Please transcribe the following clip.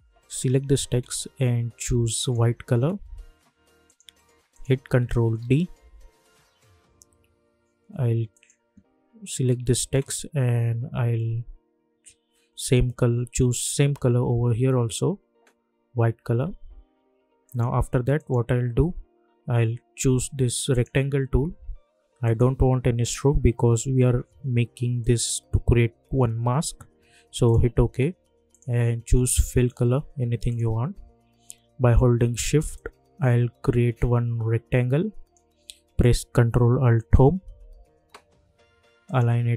Select this text and choose white color. Hit Ctrl D. I'll select this text and I'll choose same color over here also, white color. Now after that, what I'll do, I'll choose this rectangle tool. I don't want any stroke because we are making this to create one mask. So hit OK and choose fill color, anything you want. By holding shift, I'll create one rectangle. Press Ctrl Alt Home. Align it